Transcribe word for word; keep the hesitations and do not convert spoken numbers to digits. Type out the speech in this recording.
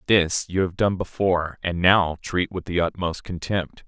This you have done before, and now treat with the utmost contempt.